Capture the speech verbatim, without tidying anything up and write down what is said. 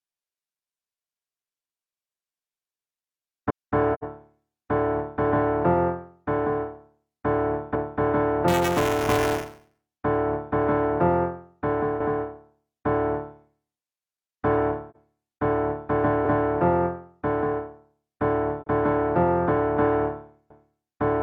(no speech)